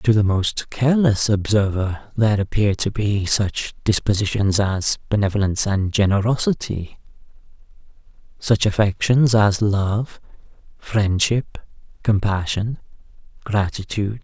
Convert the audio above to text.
To the most careless observer, there appear to be such dispositions as benevolence and generosity, such affections as love, friendship, compassion, gratitude,